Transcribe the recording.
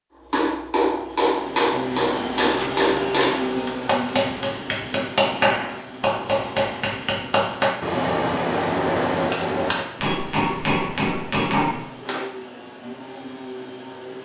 (no speech)